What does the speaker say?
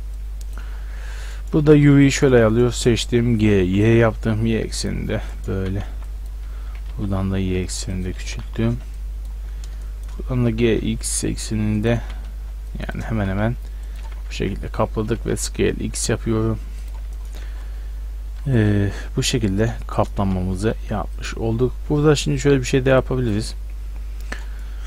Bu da UV'yi şöyle alıyor. Seçtiğim G, Y yaptığım Y ekseninde böyle. Buradan da Y ekseninde küçülttüm. Buradan da GX ekseninde, yani hemen hemen bu şekilde kapladık ve Scale X yapıyorum. Bu şekilde kaplamamızı yapmış olduk. Burada şimdi şöyle bir şey de yapabiliriz.